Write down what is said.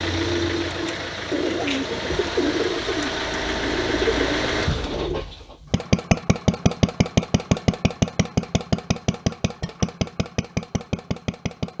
(no speech)